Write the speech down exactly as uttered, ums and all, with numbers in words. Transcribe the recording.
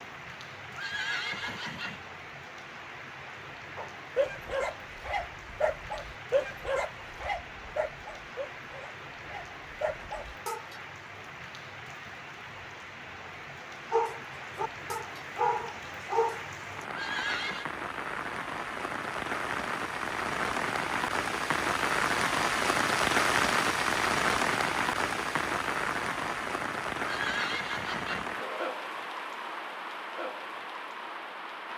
(no speech)